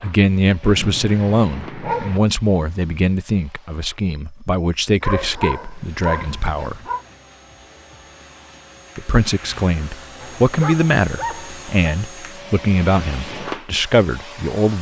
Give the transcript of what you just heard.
Again the Empress was sitting alone, and once more they began to think of a scheme by which they could escape the dragon's power. The prince exclaimed, "What can be the matter?" and, looking about him, discovered the old